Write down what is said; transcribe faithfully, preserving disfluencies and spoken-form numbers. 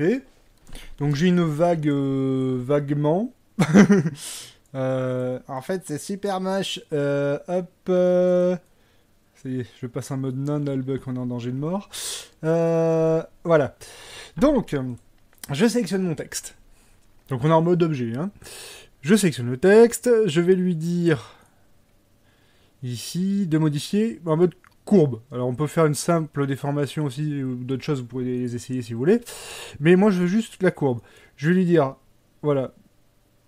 Donc j'ai une vague euh, vaguement. euh, en fait c'est super moche. Euh, hop. Euh... Ça y est, je passe en mode non, le bug, on est en danger de mort. Euh, voilà. Donc, je sélectionne mon texte. Donc on est en mode objet. Hein. Je sélectionne le texte. Je vais lui dire ici de modifier en mode courbe. Alors on peut faire une simple déformation aussi, ou d'autres choses, vous pouvez les essayer si vous voulez. Mais moi je veux juste la courbe. Je vais lui dire, voilà,